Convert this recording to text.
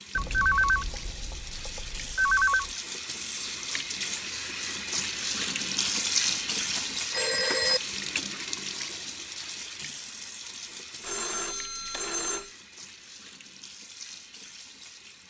(no speech)